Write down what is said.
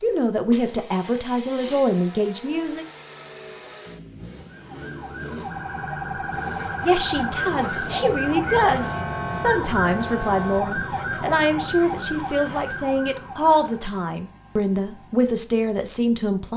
You know that we have to advertise a little and engage music? Yes, she does. She really does. Sometimes, replied Laura. And I am sure that she feels like saying it all the time. Brenda, with a stare that seemed to imply